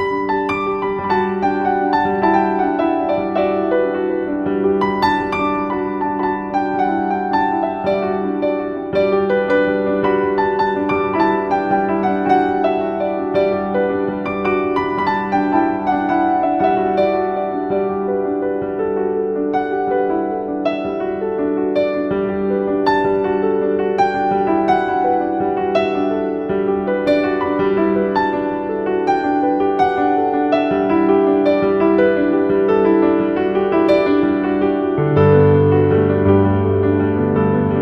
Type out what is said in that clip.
(no speech)